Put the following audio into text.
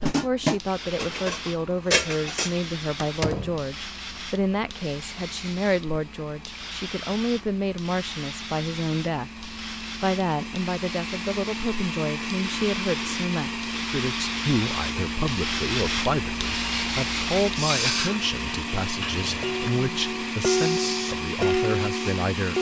Of course she thought that it referred to the old overtures made to her by Lord George; but in that case, had she married Lord George, she could only have been made a marchioness by his own death, by that and by the death of the little Popenjoy of whom she had heard so much. Critics who, either publicly or privately, have called my attention to passages in which the sense of the author has been either